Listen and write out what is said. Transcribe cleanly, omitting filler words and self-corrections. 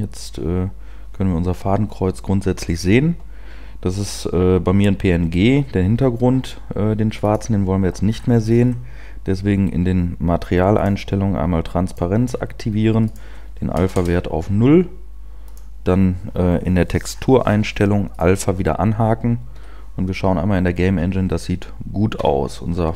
Jetzt können wir unser Fadenkreuz grundsätzlich sehen. Das ist bei mir ein PNG. Der Hintergrund, den schwarzen, den wollen wir jetzt nicht mehr sehen. Deswegen in den Materialeinstellungen einmal Transparenz aktivieren, den Alpha-Wert auf 0. Dann in der Textureinstellung Alpha wieder anhaken. Und wir schauen einmal in der Game Engine, das sieht gut aus. Unser